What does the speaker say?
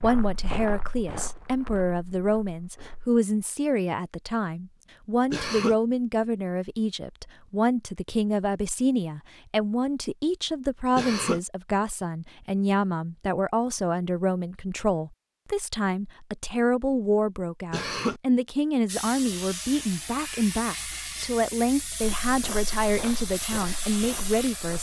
One went to Heraclius, emperor of the Romans, who was in Syria at the time. One to the Roman governor of Egypt, one to the king of Abyssinia, and one to each of the provinces of Ghassan and Yamam that were also under Roman control. This time, a terrible war broke out, and the king and his army were beaten back and back, till at length they had to retire into the town and make ready for a